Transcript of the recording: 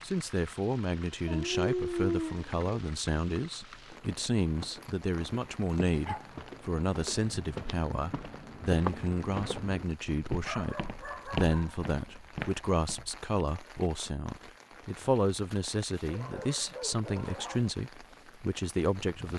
Since therefore magnitude and shape are further from colour than sound is, it seems that there is much more need for another sensitive power than can grasp magnitude or shape, than for that which grasps colour or sound. It follows of necessity that this something extrinsic, which is the object of the